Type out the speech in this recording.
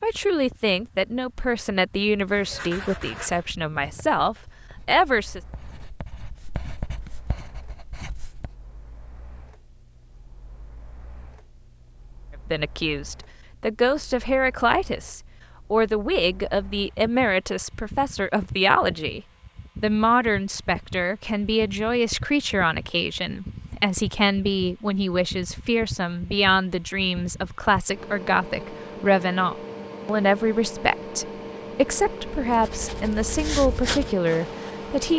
I truly think that no person at the university, with the exception of myself, ever have been accused. The ghost of Heraclitus, or the wig of the emeritus professor of theology. The modern spectre can be a joyous creature on occasion, as he can be, when he wishes, fearsome beyond the dreams of classic or Gothic revenants, in every respect, except perhaps in the single particular that he